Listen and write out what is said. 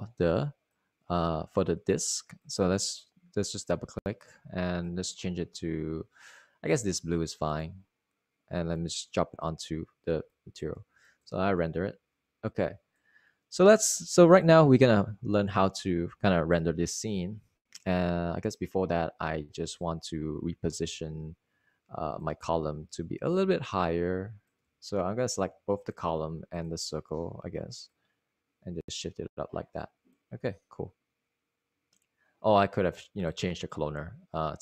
the disk. So let's just double click and let's change it to, I guess this blue is fine. And let me just drop it onto the material. So I render it. Okay. So right now we're gonna learn how to kind of render this scene. And I guess before that, I just want to reposition my column to be a little bit higher. So I'm gonna select both the column and the circle, I guess, and just shift it up like that. Okay, cool. Oh, I could have, changed the cloner